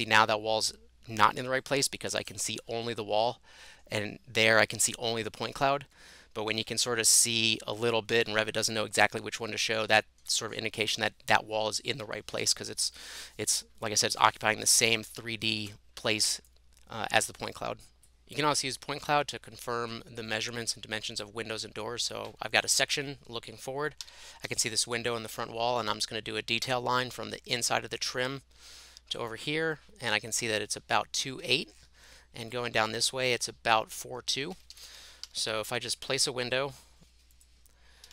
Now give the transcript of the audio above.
Now that wall's not in the right place because I can see only the wall, and there I can see only the point cloud. But when you can sort of see a little bit and Revit doesn't know exactly which one to show, that's sort of indication that that wall is in the right place, because it's like I said, it's occupying the same 3D place as the point cloud. You can also use point cloud to confirm the measurements and dimensions of windows and doors. So I've got a section looking forward. I can see this window in the front wall, and I'm just going to do a detail line from the inside of the trim to over here, and I can see that it's about 2.8, and going down this way it's about 4.2. So if I just place a window